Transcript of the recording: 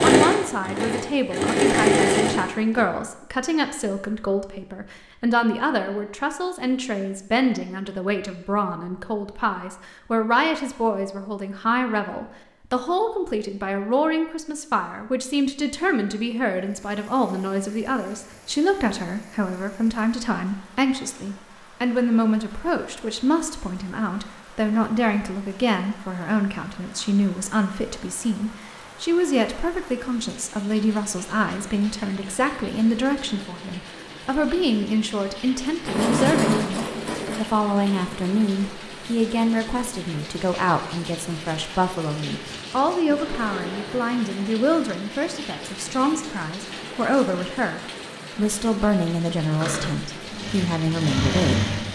On one side was a table occupied by some chattering girls, cutting up silk and gold paper, and on the other were trestles and trays bending under the weight of brawn and cold pies, where riotous boys were holding high revel, the whole completed by a roaring Christmas fire, which seemed determined to be heard in spite of all the noise of the others. She looked at her, however, from time to time, anxiously, and when the moment approached which must point him out, though not daring to look again, for her own countenance she knew was unfit to be seen, she was yet perfectly conscious of Lady Russell's eyes being turned exactly in the direction for him, of her being, in short, intently observing him. The following afternoon, he again requested me to go out and get some fresh buffalo meat. All the overpowering, blinding, bewildering first effects of strong surprise were over with her. Was still burning in the General's tent, he having remained away.